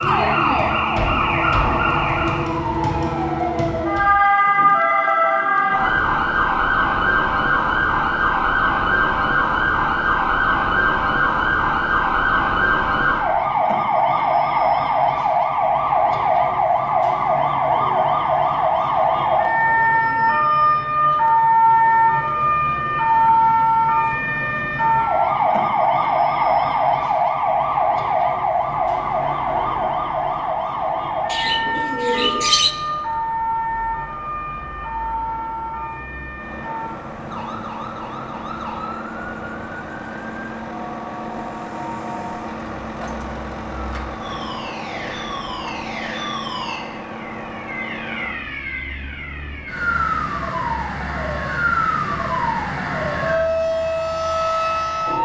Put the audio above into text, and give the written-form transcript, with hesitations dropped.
(no speech)